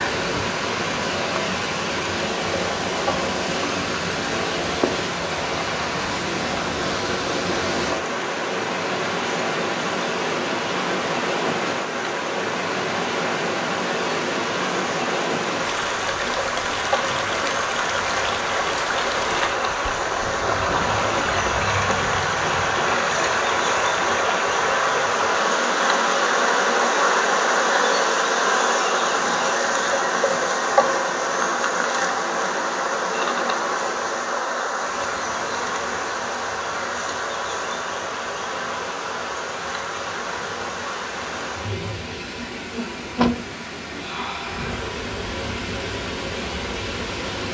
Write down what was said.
(no speech)